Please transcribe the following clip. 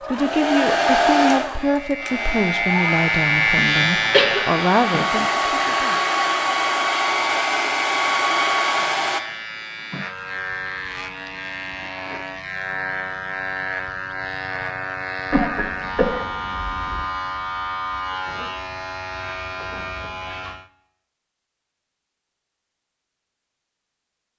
Do they give you a feeling of perfect repose when you lie down upon them? Or rather, than